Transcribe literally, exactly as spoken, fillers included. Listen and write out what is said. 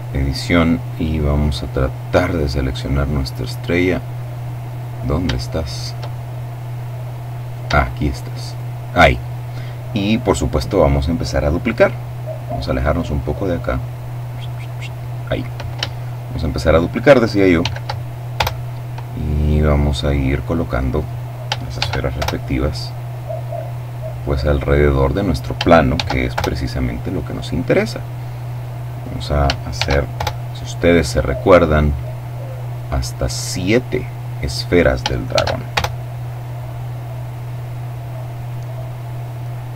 edición y vamos a tratar de seleccionar nuestra estrella. ¿Dónde estás? Ah, aquí estás. Ahí. Y por supuesto vamos a empezar a duplicar. Vamos a alejarnos un poco de acá. Ahí. Vamos a empezar a duplicar, decía yo. Y vamos a ir colocando las esferas respectivas pues alrededor de nuestro plano, que es precisamente lo que nos interesa. Vamos a hacer, si ustedes se recuerdan, hasta siete esferas del dragón.